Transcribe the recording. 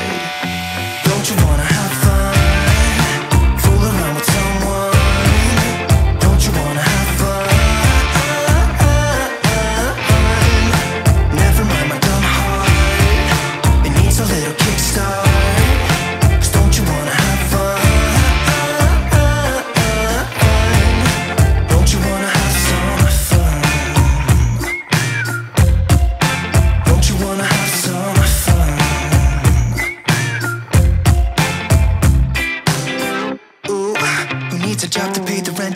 Don't you wanna have fun? Fool around with someone. Don't you wanna have fun? Never mind my dumb heart, it needs a little kickstart. To job to pay the rent.